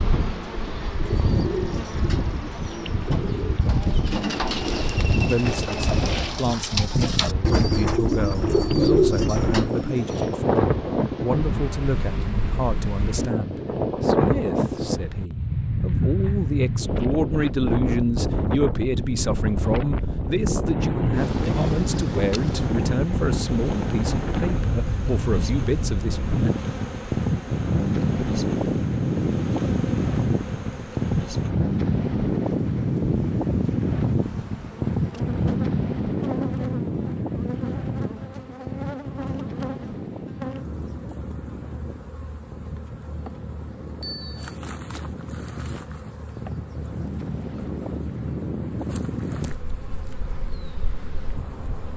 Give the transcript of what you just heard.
The list of some plants in your paintbooks and beautiful girl is also like one of the pages before. Wonderful to look at, hard to understand. Smith, said he, of all the extraordinary delusions you appear to be suffering from, this that you can have garments to wear in return for a small piece of paper or for a few bits of this